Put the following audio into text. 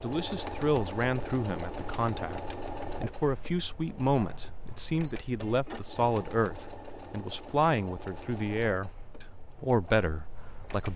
Delicious thrills ran through him at the contact, and for a few sweet moments it seemed that he had left the solid earth and was flying with her through the air, or better, like a